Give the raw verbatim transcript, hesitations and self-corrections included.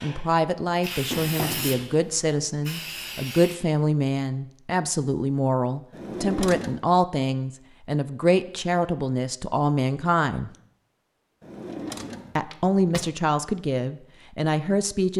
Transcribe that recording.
In private life, they show him to be a good citizen, a good family man, absolutely moral, temperate in all things, and of great charitableness to all mankind. That only Mister Charles could give, and I heard speeches